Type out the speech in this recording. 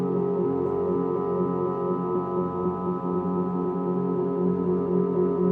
(no speech)